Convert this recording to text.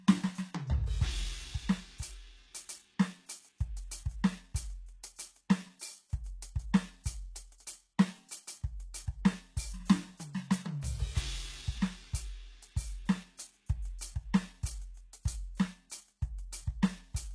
(no speech)